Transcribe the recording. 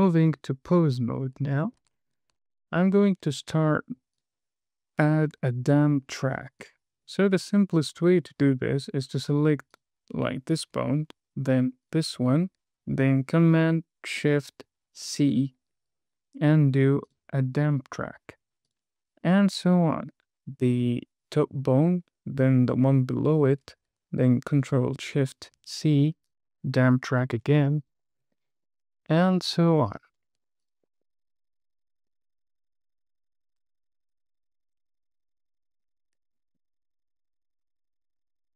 Moving to pose mode now, I'm going to add a damp track. So the simplest way to do this is to select like this bone, then this one, then Command-Shift-C and do a damp track. And so on. The top bone, then the one below it, then Control-Shift-C, damp track again, and so on.